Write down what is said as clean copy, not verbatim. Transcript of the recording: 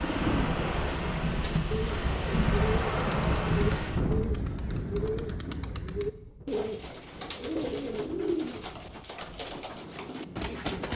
(no speech)